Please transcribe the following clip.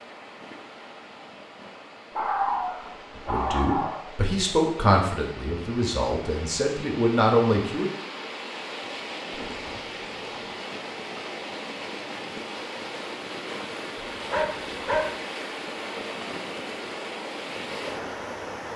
would do, but he spoke confidently of the result and said that it would not only cure